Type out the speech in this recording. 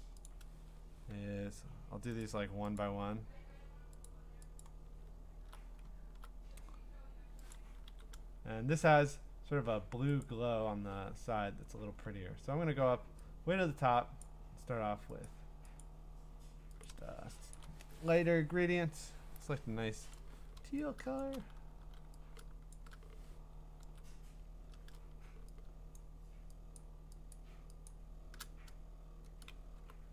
is, I'll do these like one by one. And this has sort of a blue glow on the side that's a little prettier. So I'm going to go up way to the top, start off with just lighter ingredients. Select a nice teal color.